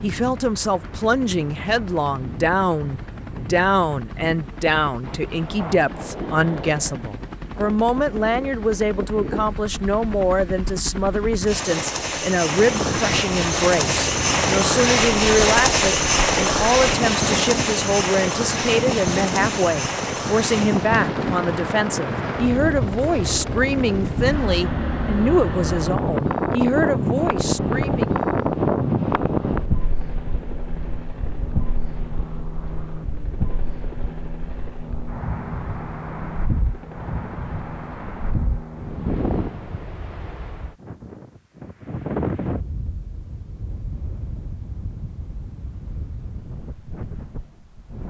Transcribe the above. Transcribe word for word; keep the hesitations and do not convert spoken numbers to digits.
He felt himself plunging headlong down, down, and down to inky depths unguessable. For a moment, Lanyard was able to accomplish no more than to smother resistance in a rib-crushing embrace. No sooner did he relax it than all attempts to shift his hold were anticipated and met halfway, forcing him back upon the defensive. He heard a voice screaming thinly and knew it was his own. He heard a voice screaming.